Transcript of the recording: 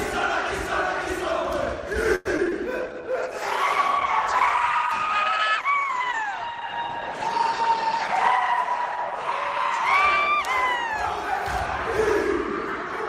(no speech)